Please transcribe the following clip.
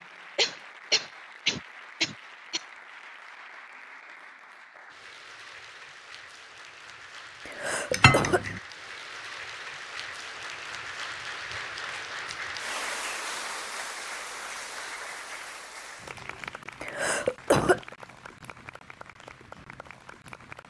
(no speech)